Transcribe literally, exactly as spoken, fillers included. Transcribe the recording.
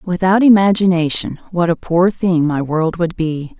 Without imagination, what a poor thing my world would be.